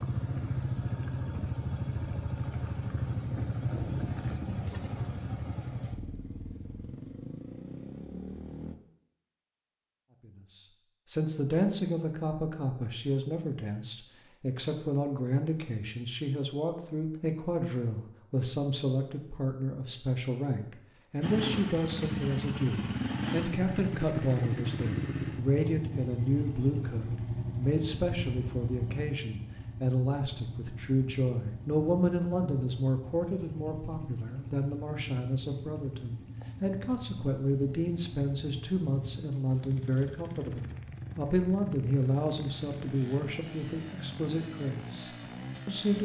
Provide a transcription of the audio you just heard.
Happiness. Since the dancing of the Kappa Kappa she has never danced, except when on grand occasions she has walked through a quadrille with some selected partner of special rank, and this she does simply as a duty. And Captain Cutwater was there, radiant in a new blue coat, made specially for the occasion, and elastic with true joy. No woman in London is more courted and more popular than the Marchioness of Brotherton, and consequently the Dean spends his 2 months in London very comfortably. Up in London he allows himself to be worshipped with an exquisite grace. Seem to